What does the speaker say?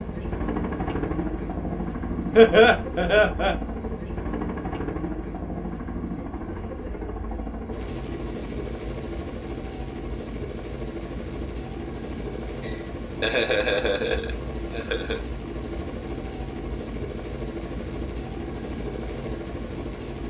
(no speech)